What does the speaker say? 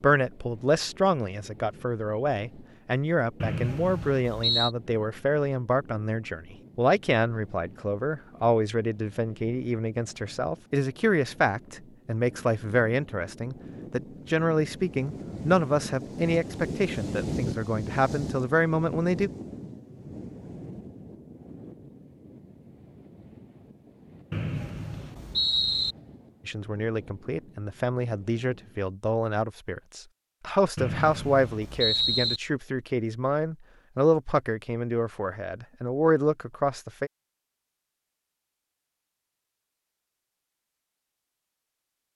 Burnett pulled less strongly as it got further away, and Europe beckoned more brilliantly now that they were fairly embarked on their journey. "Well, I can," replied Clover, always ready to defend Katy even against herself. "It is a curious fact, and makes life very interesting, that, generally speaking, none of us have any expectation that things are going to happen till the very moment when they do." Were nearly complete, and the family had leisure to feel dull and out of spirits. A host of housewifely cares began to troop through Katy's mind, and a little pucker came into her forehead, and a worried look across the face.